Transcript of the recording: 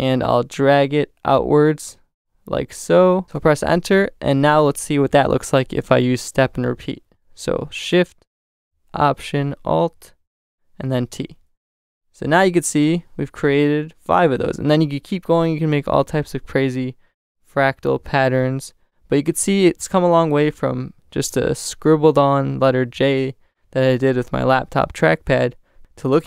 and I'll drag it outwards like so. So press enter, and now let's see what that looks like if I use step and repeat. So Shift, Option, Alt, and then T. So now you can see we've created 5 of those, and then you can keep going. You can make all types of crazy fractal patterns, but you can see it's come a long way from just a scribbled on letter J that I did with my laptop trackpad to looking